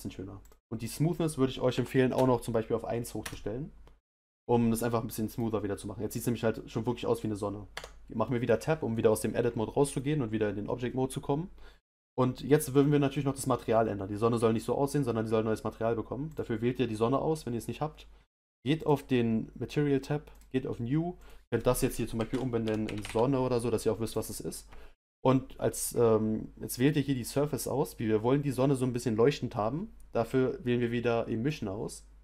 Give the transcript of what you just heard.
bisschen schöner. Und die Smoothness würde ich euch empfehlen, auch noch zum Beispiel auf 1 hochzustellen, um das einfach ein bisschen smoother wieder zu machen. Jetzt sieht es nämlich halt schon wirklich aus wie eine Sonne. Machen wir wieder Tab, um wieder aus dem Edit-Mode rauszugehen und wieder in den Object-Mode zu kommen. Und jetzt würden wir natürlich noch das Material ändern. Die Sonne soll nicht so aussehen, sondern die soll neues Material bekommen. Dafür wählt ihr die Sonne aus, wenn ihr es nicht habt. Geht auf den Material-Tab, geht auf New. Ihr könnt das jetzt hier zum Beispiel umbenennen in Sonne oder so, dass ihr auch wisst, was es ist. Und jetzt wählt ihr hier die Surface aus. Wir wollen die Sonne so ein bisschen leuchtend haben. Dafür wählen wir wieder Emission aus.